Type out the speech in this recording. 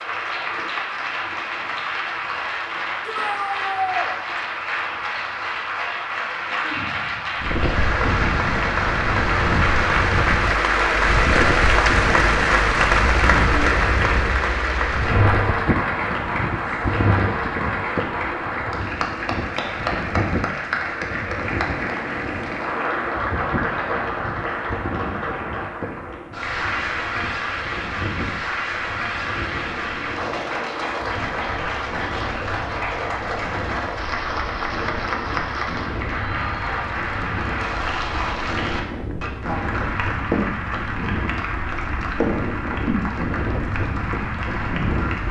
(no speech)